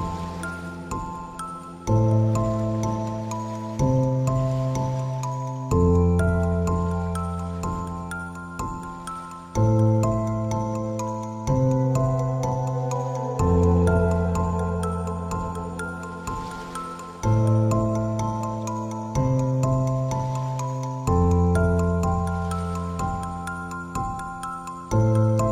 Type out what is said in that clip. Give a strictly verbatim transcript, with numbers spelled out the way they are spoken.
(no speech)